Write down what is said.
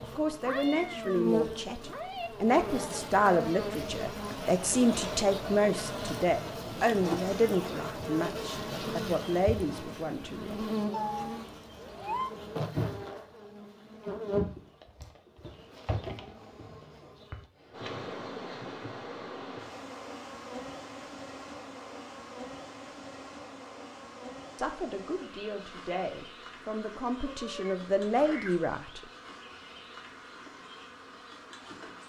Of course, they were naturally more chatty, and that was the style of literature that seemed to take most today. Only they didn't write much, but what ladies would want to read. Suffered a good deal today from the competition of the lady writers.